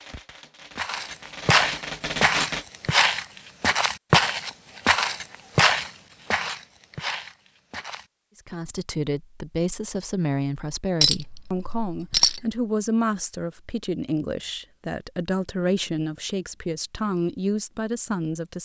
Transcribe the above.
These constituted the basis of Sumerian prosperity. Hong Kong, and who was a master of Pidgin English, that adulteration of Shakespeare's tongue used by the sons of the